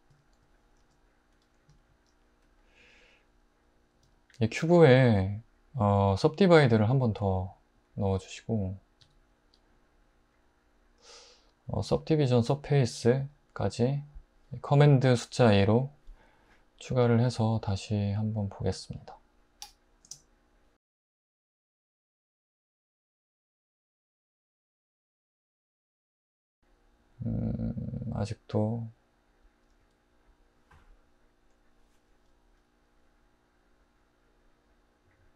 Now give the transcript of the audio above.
이 큐브에 सब디바이드를 한 번 더 넣어주시고 सब디비전 서페이스까지 커맨드 숫자 2로 추가를 해서 다시 한번 보겠습니다. 아직도